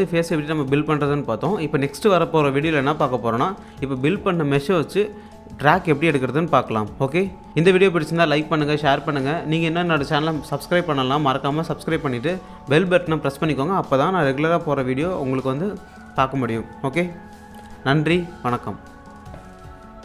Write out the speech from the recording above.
Face எப்படி நம்ம build பண்ணுறதுன்னு பார்த்தோம். இப்போ நெக்ஸ்ட் வரப்போகிற வீடியோவில் என்ன பார்க்க போகிறோன்னா இப்போ பில்ட் பண்ண மெஷ்ஷை வச்சு ட்ராக் எப்படி எடுக்கிறதுன்னு பார்க்கலாம். ஓகே, இந்த வீடியோ பிடிச்சிருந்தா லைக் பண்ணுங்கள், ஷேர் பண்ணுங்கள். நீங்கள் இன்னும் என்னோட சேனலை சப்ஸ்கிரைப் பண்ணலாம், மறக்காமல் சப்ஸ்கிரைப் பண்ணிவிட்டு பெல் பட்டனை ப்ரெஸ் பண்ணிக்கோங்க. அப்போ தான் நான் ரெகுலராக போகிற வீடியோ உங்களுக்கு பார்க்க முடியும். ஓகே, நன்றி, வணக்கம்.